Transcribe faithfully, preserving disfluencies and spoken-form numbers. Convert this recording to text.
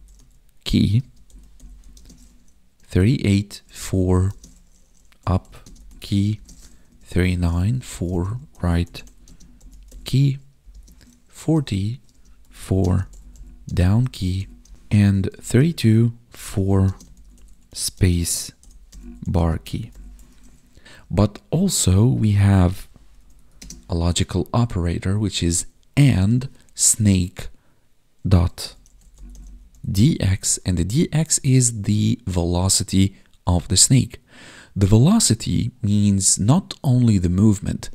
key, thirty-eight, four up key, thirty-nine, four right key, forty, four down key, and thirty-two, four space bar key. But also we have a logical operator which is and snake dot dx, and the dx is the velocity of the snake. The velocity means not only the movement,